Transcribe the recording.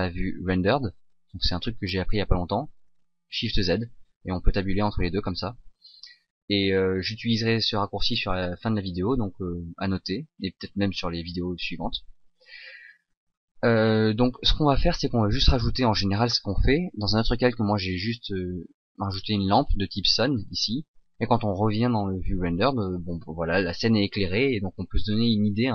la vue rendered. Donc c'est un truc que j'ai appris il y a pas longtemps. Shift Z. Et on peut tabuler entre les deux comme ça. Et j'utiliserai ce raccourci sur la fin de la vidéo, donc à noter, et peut-être même sur les vidéos suivantes. Donc ce qu'on va faire, c'est qu'on va juste rajouter en général ce qu'on fait. Dans un autre calque, moi j'ai juste rajouté une lampe de type sun ici. Et quand on revient dans le view render, bon voilà, la scène est éclairée et donc on peut se donner une idée